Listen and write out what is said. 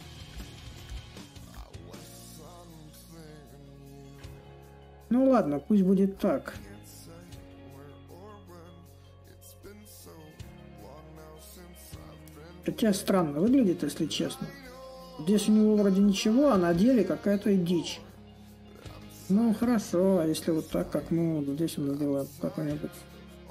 Ну ладно, пусть будет так. Хотя странно выглядит, если честно. Здесь у него вроде ничего, а на деле какая-то дичь. Ну хорошо, а если вот так, как мы здесь у нас делаем какой-нибудь